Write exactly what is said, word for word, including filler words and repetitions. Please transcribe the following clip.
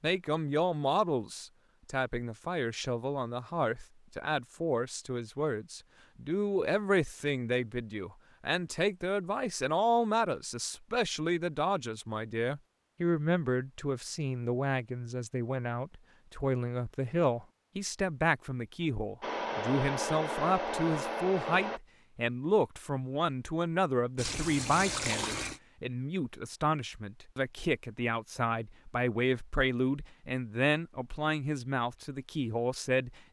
Make 'em your models," tapping the fire shovel on the hearth to add force to his words. "Do everything they bid you, and take their advice in all matters, especially the dodgers, my dear." He remembered to have seen the wagons as they went out, toiling up the hill. He stepped back from the keyhole, drew himself up to his full height, and looked from one to another of the three bystanders in mute astonishment. A kick at the outside, by way of prelude, and then, applying his mouth to the keyhole, said,